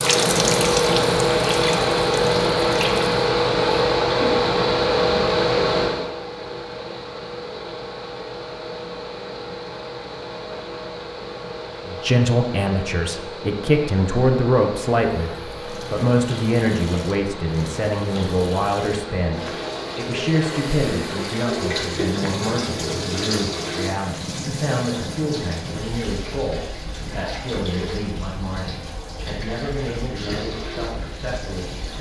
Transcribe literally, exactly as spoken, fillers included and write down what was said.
Gentle amateurs. It kicked him toward the rope slightly, but most of the energy was wasted in setting him into a wilder spin. It was sheer stupidity for the young to have been more merciful to the rules of reality. He found that the fuel tank was nearly full. That still didn't leave much margin. Had never been able to manage himself successfully.